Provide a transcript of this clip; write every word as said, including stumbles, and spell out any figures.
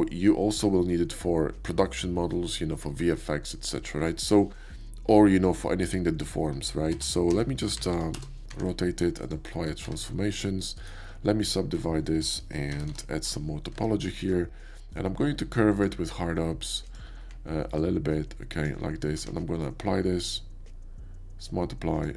you also will need it for production models, you know, for V F X, et cetera, right? So, or, you know, for anything that deforms, right? So let me just uh, rotate it and apply a transformations. Let me subdivide this and add some more topology here. And I'm going to curve it with hard ups uh, a little bit, okay, like this. And I'm going to apply this, smart apply,